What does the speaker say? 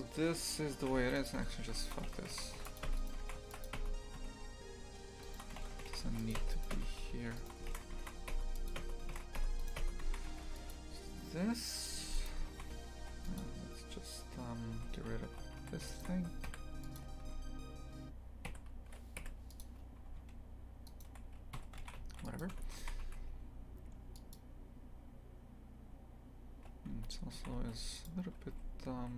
This is the way it is. Actually, just fuck this. Doesn't need to be here. This. Let's just get rid of this thing. Whatever. It also is a little bit